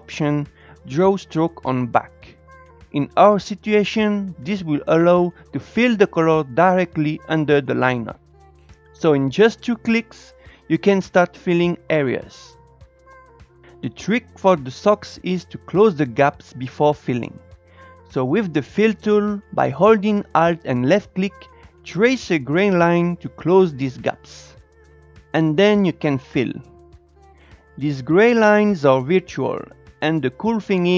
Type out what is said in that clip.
option Draw Stroke on Back. In our situation, this will allow to fill the color directly under the line knot. So in just 2 clicks, you can start filling areas. The trick for the socks is to close the gaps before filling. So with the Fill tool, by holding Alt and left click, trace a gray line to close these gaps. And then you can fill. These gray lines are virtual, and the cool thing